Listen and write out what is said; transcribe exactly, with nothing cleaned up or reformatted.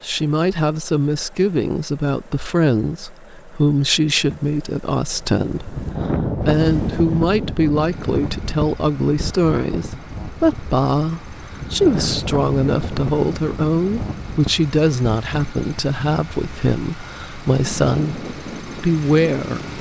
She might have some misgivings about the friends whom she should meet at Ostend, and who might be likely to tell ugly stories. But bah! She was strong enough to hold her own, which she does not happen to have with him, my son. Beware